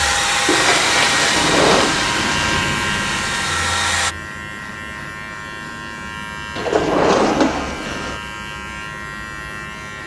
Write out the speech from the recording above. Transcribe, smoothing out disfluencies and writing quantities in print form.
(no speech)